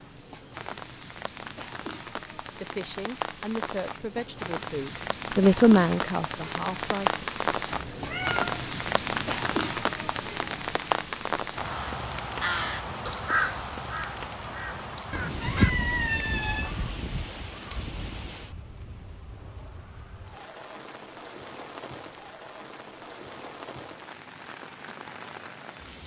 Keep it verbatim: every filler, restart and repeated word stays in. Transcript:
The fishing and the search for vegetable food. The little man cast a half-frightened